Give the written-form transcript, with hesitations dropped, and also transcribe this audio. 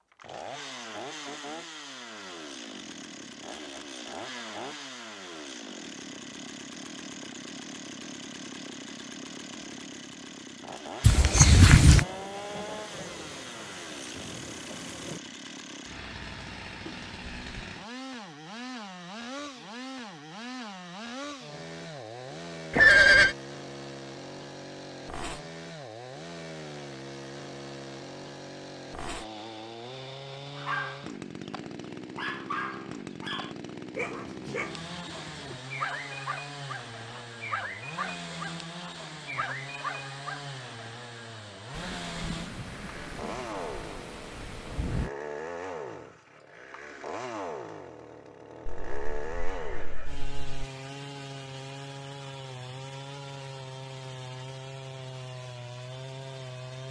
(no speech)